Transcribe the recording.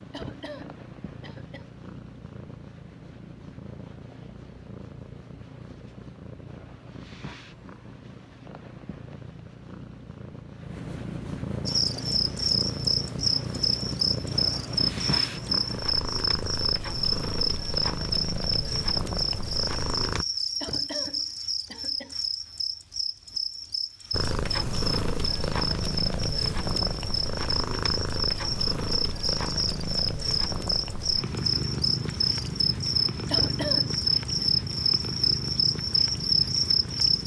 (no speech)